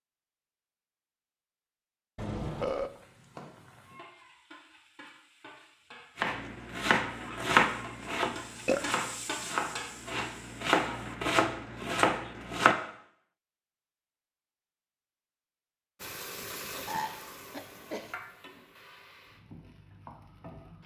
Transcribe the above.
(no speech)